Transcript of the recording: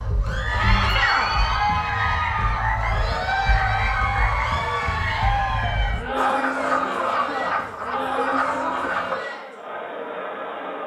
(no speech)